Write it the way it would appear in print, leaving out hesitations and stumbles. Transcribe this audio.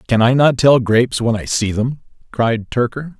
"Can I not tell grapes when I see them?" cried Tyrker.